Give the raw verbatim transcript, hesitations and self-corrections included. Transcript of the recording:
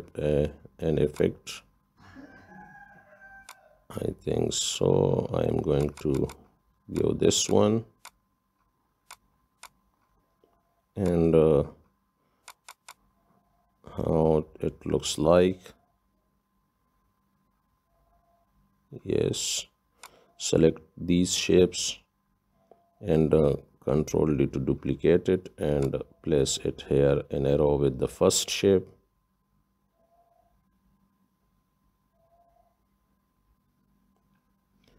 uh, an effect. I think so. I'm going to give this one, and uh, how it looks like. Yes, select these shapes and uh, control D to duplicate it and place it here, an arrow with the first shape.